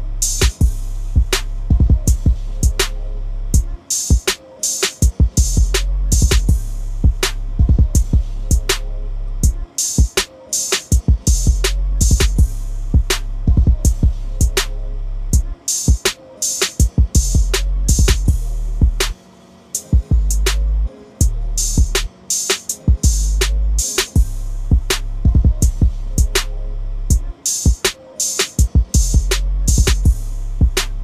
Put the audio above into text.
(no speech)